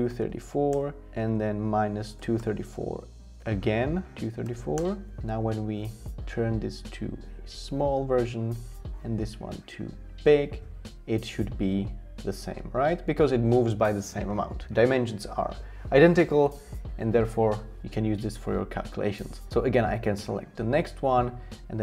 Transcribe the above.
234, and then minus 234 again, 234. Now when we turn this to a small version and this one to big, it should be the same, right? Because it moves by the same amount. Dimensions are identical, and therefore you can use this for your calculations. So again, I can select the next one and then